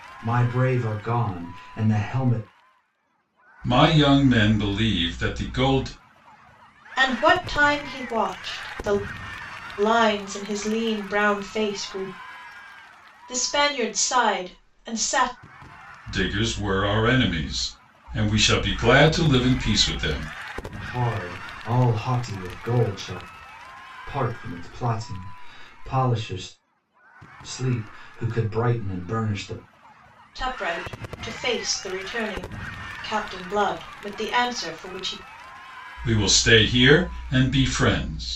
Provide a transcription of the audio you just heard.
My brave are gone, and the helmet. My young men believe that the gold. And what time he watched, the lines in his lean brown face grew. The Spaniard sighed and sat. Diggers were our enemies, and we shall be glad to live in peace with them. Hard, all haughty with gold shall part from its plotting. Polishers sleep who could brighten and burnish the upright to face the returning Captain Blood with the answer for which he. We will stay here and be friends.